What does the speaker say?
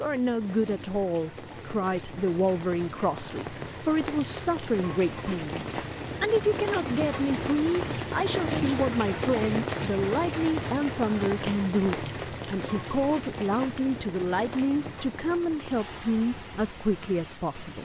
"You're no good at all," cried the Wolverine crossly, for it was suffering great pain. "And if you cannot get me free, I shall see what my friends the Lightning and Thunder can do." And he called loudly to the Lightning to come and help him as quickly as possible.